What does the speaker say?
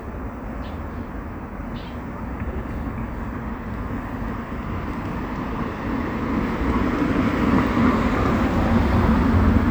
(no speech)